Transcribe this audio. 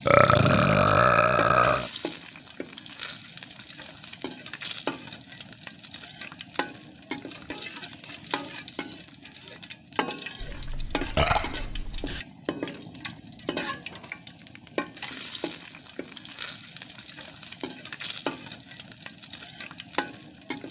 (no speech)